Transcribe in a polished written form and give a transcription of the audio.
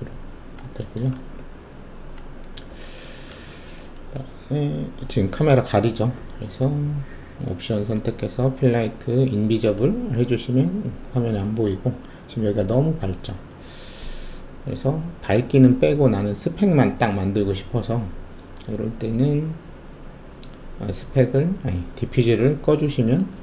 됐고요. 그다음에 지금 카메라 가리죠. 그래서 옵션 선택해서 필라이트 인비저블 해주시면 화면이 안 보이고, 지금 여기가 너무 밝죠. 그래서 밝기는 빼고 나는 스펙만 딱 만들고 싶어서 이럴 때는 스펙을 디퓨즈를 꺼주시면